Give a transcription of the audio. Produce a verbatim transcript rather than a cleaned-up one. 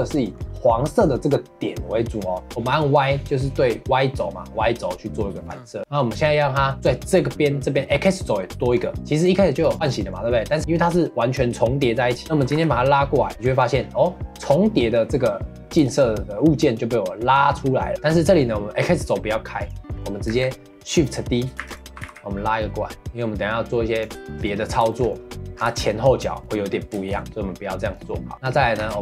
是以黄色的这个点为主哦。我们按 Y 就是对 Y 轴嘛 ，Y 轴去做一个反射。那我们现在要让它在这个边这边 X 轴也多一个，其实一开始就有唤醒的嘛，对不对？但是因为它是完全重叠在一起，那我们今天把它拉过来，你就会发现哦，重叠的这个近色的物件就被我拉出来了。但是这里呢，我们 X 轴不要开，我们直接 Shift D， 我们拉一个过来，因为我们等一下要做一些别的操作。它前后脚会有点不一样，所以我们不要这样做好。那再来呢？